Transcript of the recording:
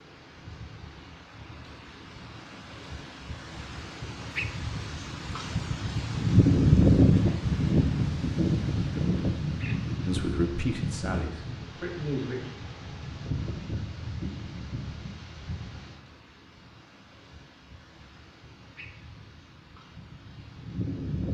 As with repeated sallies.